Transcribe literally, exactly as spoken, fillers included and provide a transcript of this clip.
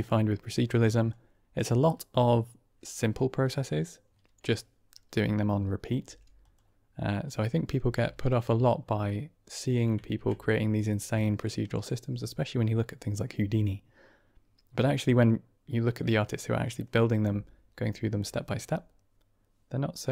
find with proceduralism, it's a lot of simple processes, just doing them on repeat. Uh, so I think people get put off a lot by seeing people creating these insane procedural systems, especially when you look at things like Houdini. But actually when you look at the artists who are actually building them, going through them step by step, they're not so